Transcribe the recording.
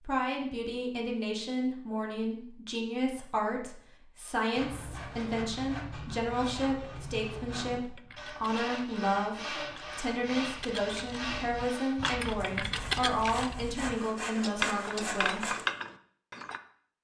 Pride, beauty, indignation, mourning, genius, art, science, invention, generalship, statesmanship, honor, love, tenderness, devotion, heroism, and glory are all intermingled in the most marvelous way.